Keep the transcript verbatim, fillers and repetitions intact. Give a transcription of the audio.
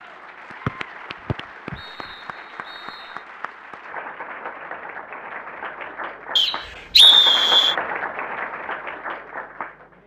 (no speech)